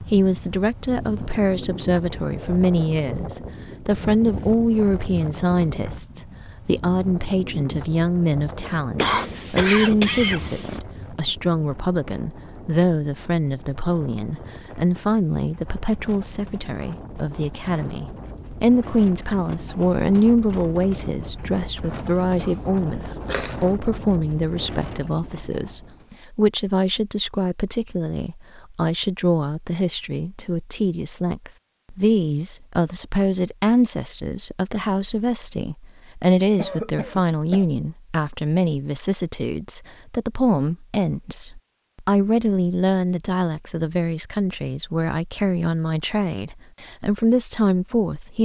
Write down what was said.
He was the director of the Paris Observatory for many years, the friend of all European scientists, the ardent patron of young men of talent, a leading physicist, a strong Republican, though the friend of Napoleon, and finally the perpetual secretary of the Academy. In the Queen's palace were innumerable waiters dressed with a variety of ornaments, all performing their respective offices, which if I should describe particularly, I should draw out the history to a tedious length. These are the supposed ancestors of the House of Este, and it is with their final union, after many vicissitudes, that the poem ends. I readily learn the dialects of the various countries where I carry on my trade, and from this time forth he